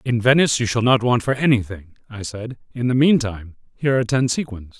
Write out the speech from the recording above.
"In Venice you shall not want for anything," I said. "In the meantime, here are 10 sequins."